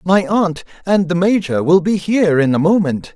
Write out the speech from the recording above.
My aunt and the Major will be here in a moment.